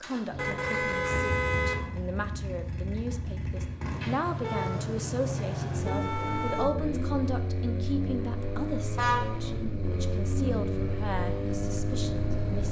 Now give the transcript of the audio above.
conduct of Picking suit in the matter of the newspapers now began to associate itself with Alban's conduct in keeping that other secret which concealed from her his suspicions of Miss